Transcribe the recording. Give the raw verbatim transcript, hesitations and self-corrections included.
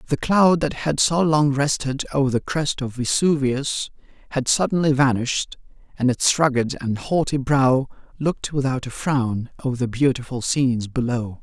The cloud that had so long rested over the crest of Vesuvius had suddenly vanished, and its rugged and haughty brow looked without a frown over the beautiful scenes below.